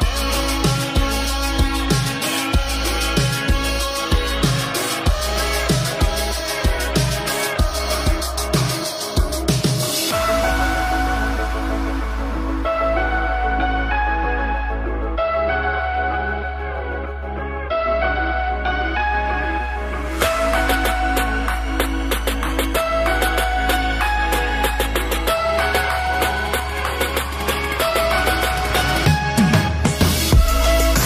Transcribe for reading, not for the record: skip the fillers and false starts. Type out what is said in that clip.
(no speech)